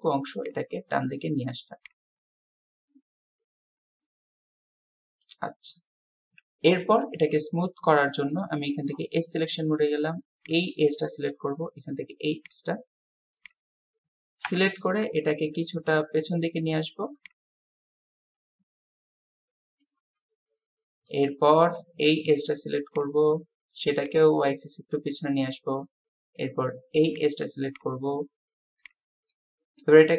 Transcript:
অংশ এটাকে ডান দিকে নিয়ে আসবেন। আচ্ছা, এরপর এটাকে স্মুথ করার জন্য আমি এখান থেকে এজ সিলেকশন মোডে গেলাম, এই এজটা সিলেক্ট করব, এখান থেকে এই এজটা সিলেক্ট করে এটাকে কিছুটা পেছন দিকে নিয়ে আসব। এরপর এই এজটা সিলেক্ট করব, সেটাকেও ওয়াই অ্যাক্সিস একটু পিছনে নিয়ে আসব। এরপর এই এজটা সিলেক্ট করব, এবার এটা